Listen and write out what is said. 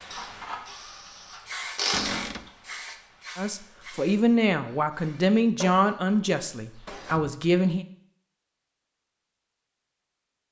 For even now, while condemning John unjustly, I was giving him